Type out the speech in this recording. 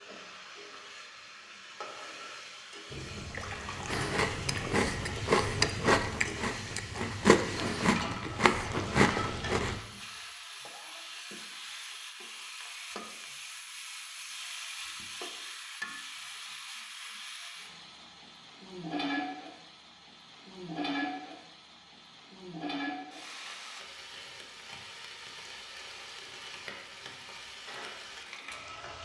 (no speech)